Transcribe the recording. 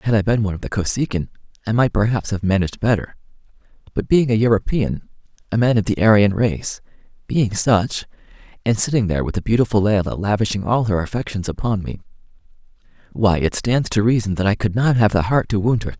Had I been one of the Kosekin, I might perhaps have managed better. But being a European, a man of the Aryan race, being such, and sitting there with the beautiful Layla lavishing all her affections upon me, why, it stands to reason that I could not have the heart to wound her